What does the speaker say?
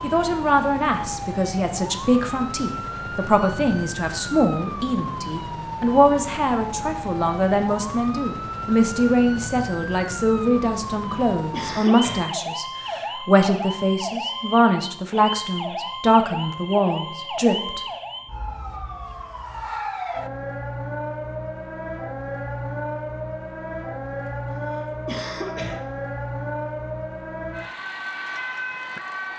He thought him rather an ass because he had such big front teeth. The proper thing is to have small, even teeth, and wore his hair a trifle longer than most men do. The misty rain settled like silvery dust on clothes, on mustaches, wetted the faces, varnished the flagstones, darkened the walls, dripped.